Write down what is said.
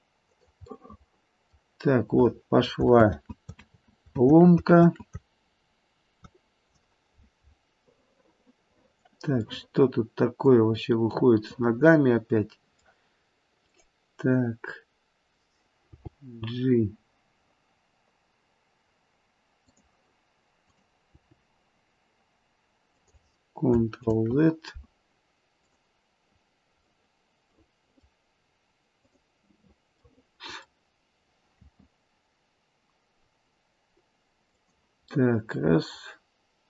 Так, вот пошла лунка. Так, что тут такое вообще выходит с ногами опять? Так, G. Ctrl-Z. Так, раз.